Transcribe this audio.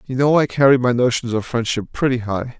You know, I carry my notions of friendship pretty high.